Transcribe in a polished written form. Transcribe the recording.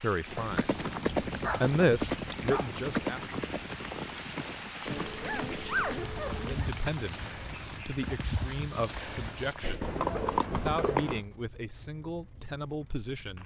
very fine. And this, written just after independence to the extreme of subjection, without meeting with a single tenable position